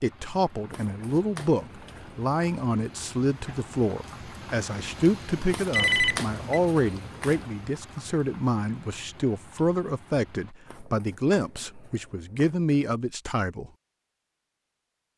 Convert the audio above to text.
It toppled and a little book lying on it slid to the floor. As I stooped to pick it up, my already greatly disconcerted mind was still further affected by the glimpse which was given me of its title.